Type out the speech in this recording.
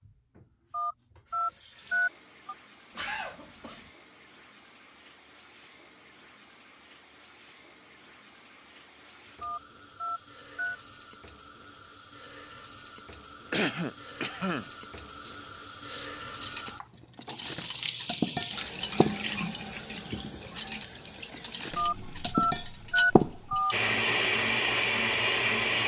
(no speech)